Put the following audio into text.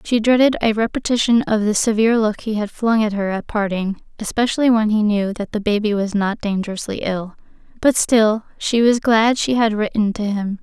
She dreaded a repetition of the severe look he had flung at her at parting, especially when he knew that the baby was not dangerously ill. But still, she was glad she had written to him.